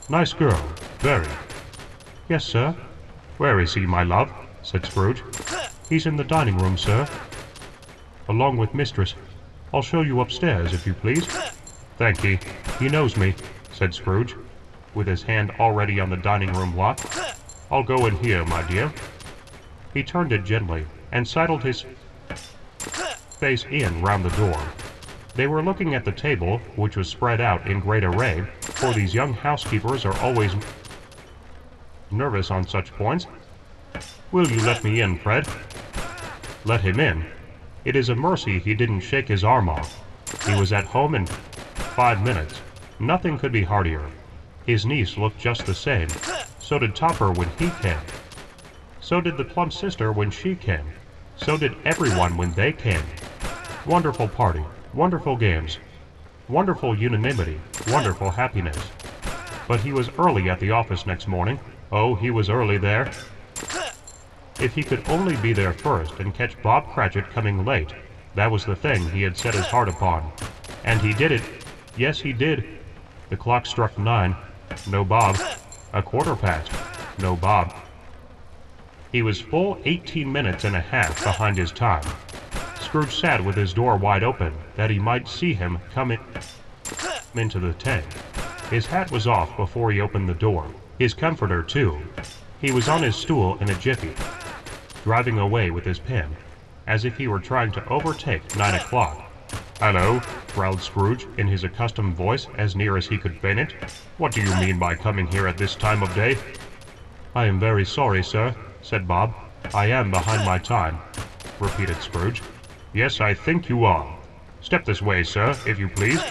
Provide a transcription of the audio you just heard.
Nice girl, very. Yes, sir. Where is he, my love? Said Scrooge. He's in the dining room, sir. Along with mistress. I'll show you upstairs, if you please. Thank ye. He knows me, said Scrooge, with his hand already on the dining room lock. I'll go in here, my dear. He turned it gently, and sidled his face in round the door. They were looking at the table, which was spread out in great array, for these young housekeepers are always nervous on such points. Will you let me in, Fred? Let him in. It is a mercy he didn't shake his arm off. He was at home in 5 minutes. Nothing could be heartier. His niece looked just the same. So did Topper when he came. So did the plump sister when she came. So did everyone when they came. Wonderful party. Wonderful games. Wonderful unanimity. Wonderful happiness. But he was early at the office next morning. Oh, he was early there. If he could only be there first and catch Bob Cratchit coming late, that was the thing he had set his heart upon. And he did it. Yes, he did. The clock struck 9. No Bob. 1/4 past. No Bob. He was full 18 minutes and a half behind his time. Scrooge sat with his door wide open, that he might see him come into the tent. His hat was off before he opened the door. His comforter, too. He was on his stool in a jiffy, driving away with his pen, as if he were trying to overtake 9 o'clock. "Hello," growled Scrooge in his accustomed voice, as near as he could feign it. "What do you mean by coming here at this time of day?" "I am very sorry, sir," said Bob. "I am behind my time," repeated Scrooge. "Yes, I think you are. Step this way, sir, if you please."